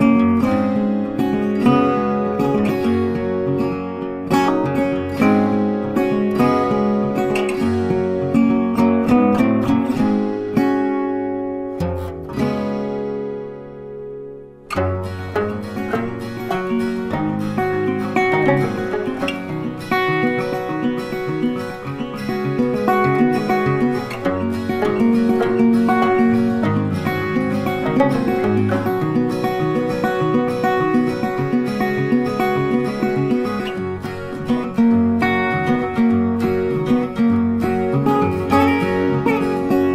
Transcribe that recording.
(no speech)